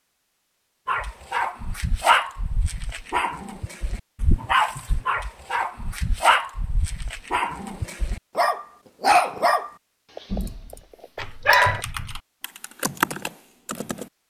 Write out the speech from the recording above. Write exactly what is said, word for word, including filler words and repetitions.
(no speech)